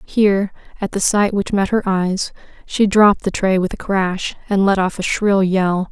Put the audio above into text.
Here, at the sight which met her eyes, she dropped the tray with a crash and let off a shrill yell,